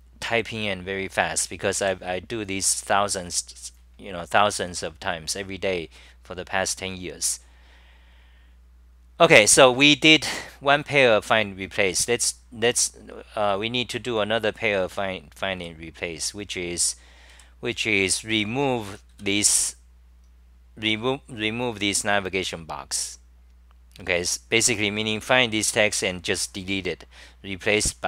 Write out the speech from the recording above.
typing in very fast because I do these thousands of times every day for the past 10 years. Okay, so we did one pair of find and replace. We need to do another pair of find and replace, which is remove this navigation box. Okay, it's basically meaning find this text and just delete it, replace by